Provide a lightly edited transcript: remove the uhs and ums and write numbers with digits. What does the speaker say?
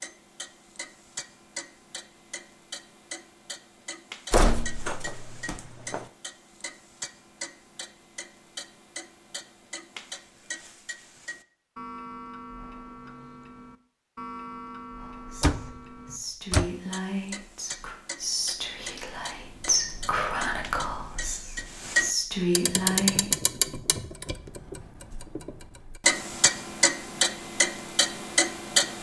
Streetlight Chronicles. Streetlight.